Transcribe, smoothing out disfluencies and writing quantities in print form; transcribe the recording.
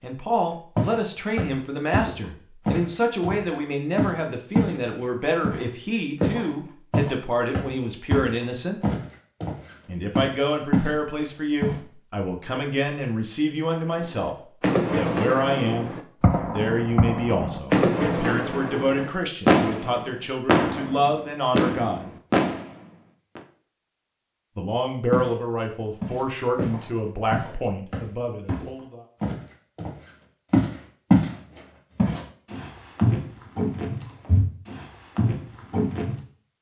And Paul, let us train him for the master, and in such a way that we may never have the feeling that it were better if he, too, had departed when he was pure and innocent. And if I go and prepare a place for you, I will come again and receive you unto myself, that where I am, there you may be also. Parents were devoted Christians who had taught their children to love and honor God. The long barrel of a rifle foreshortened to a black point above it, a cold eye.